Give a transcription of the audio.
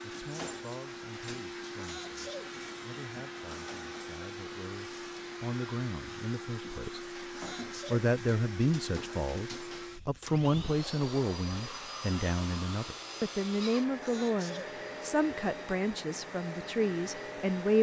with small frogs and toads, for instance, never had fallen from the sky, but were on the ground in the first place, or that there have been such falls, up from one place in a whirlwind and down in another. But in the name of the Lord, some cut branches from the trees and waved